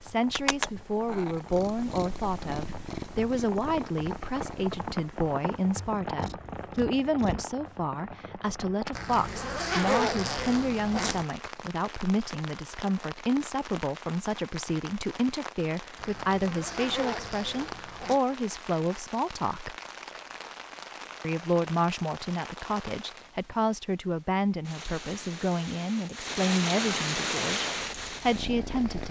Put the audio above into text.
Centuries before we were born or thought of, there was a widely press-agented boy in Sparta, who even went so far as to let a fox gnaw his tender young stomach without permitting the discomfort inseparable from such a proceeding to interfere with either his facial expression or his flow of small talk. The memory of Lord Marshmoreton at the cottage had caused her to abandon her purpose of going in and explaining everything to George. Had she attempted to